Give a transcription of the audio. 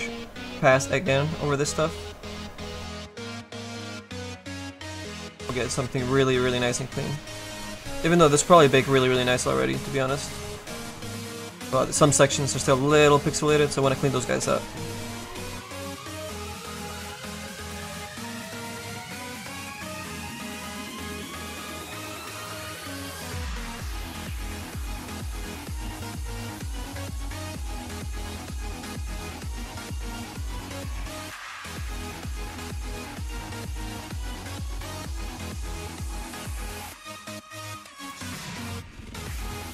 pass again over this stuff. We'll get something really, really nice and clean. Even though this probably baked really, really nice already, to be honest. But some sections are still a little pixelated, so I want to clean those guys up.